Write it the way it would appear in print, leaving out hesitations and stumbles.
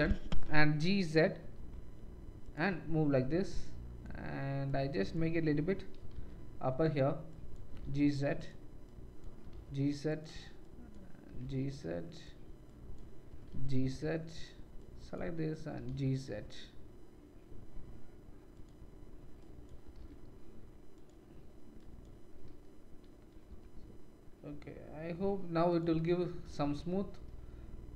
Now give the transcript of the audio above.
and GZ and move like this, and I just make it a little bit upper here, GZ, select this and GZ. Okay, I hope now it will give some smooth